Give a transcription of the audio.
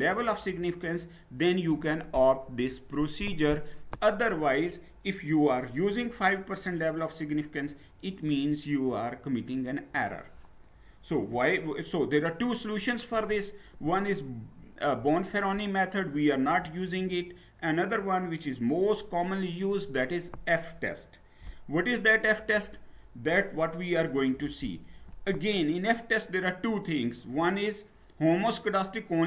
level of significance, then you can opt this procedure. Otherwise, if you are using 5% level of significance, it means you are committing an error. So there are two solutions for this. One is Bonferroni method, we are not using it. Another one which is most commonly used, that is F-test. What is that F-test? That what we are going to see. Again, in F-test there are two things. One is homoscedastic only